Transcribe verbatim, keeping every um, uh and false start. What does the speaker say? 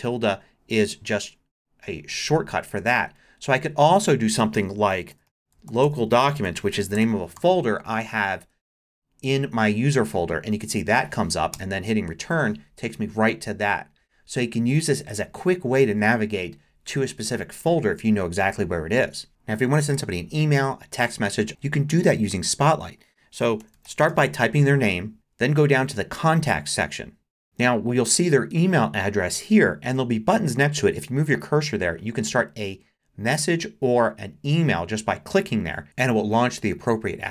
tilde is just a shortcut for that. So I could also do something like local documents, which is the name of a folder I have in my user folder. And you can see that comes up, and then hitting return takes me right to that. So you can use this as a quick way to navigate to a specific folder if you know exactly where it is. Now if you want to send somebody an email, a text message, you can do that using Spotlight. So start by typing their name, then go down to the contacts section. Now you'll see their email address here, and there'll be buttons next to it. If you move your cursor there, you can start a message or an email just by clicking there, and it will launch the appropriate